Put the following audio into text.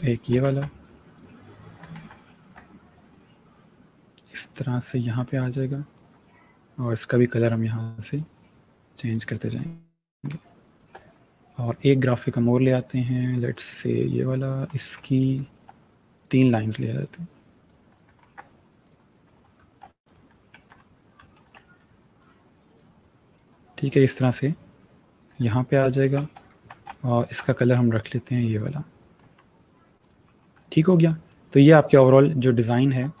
एक ये वाला इस तरह से यहाँ पे आ जाएगा और इसका भी कलर हम यहाँ से चेंज करते जाएंगे। और एक ग्राफिक हम और ले आते हैं, लेट्स से ये वाला, इसकी 3 लाइंस ले आते हैं। ठीक है, इस तरह से यहाँ पे आ जाएगा और इसका कलर हम रख लेते हैं ये वाला। ठीक हो गया। तो ये आपके ओवरऑल जो डिज़ाइन है